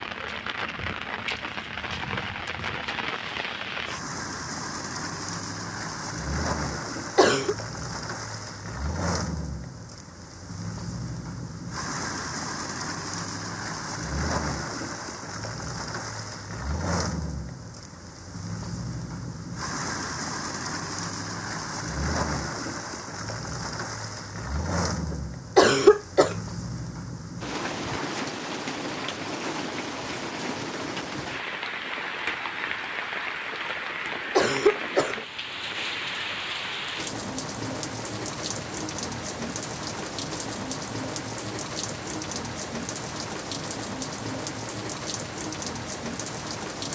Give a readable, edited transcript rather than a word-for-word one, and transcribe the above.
(no speech)